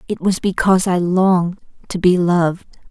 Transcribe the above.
It was because I longed to be loved.